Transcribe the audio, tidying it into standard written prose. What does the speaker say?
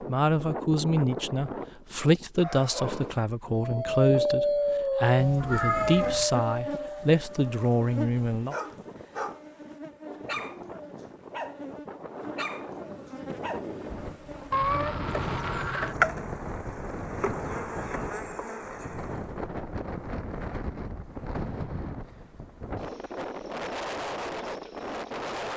Marfa Kuzminichna flicked the dust off the clavichord and closed it, and with a deep sigh left the drawing room and locked.